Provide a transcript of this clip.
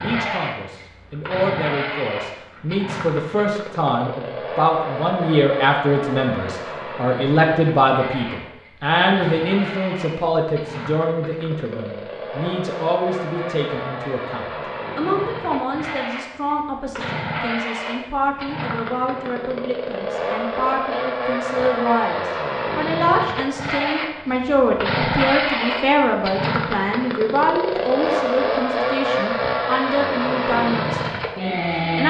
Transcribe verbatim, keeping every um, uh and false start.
Each campus, in ordinary course, meets for the first time about one year after its members are elected by the people, and the influence of politics during the interim needs always to be taken into account. Among the Commons, there is a strong opposition consisting partly of avowed Republicans and partly of conservative royalists, but a large and steady majority appeared to be favorable to the plan of reviving the old civil constitution under a new dynasty.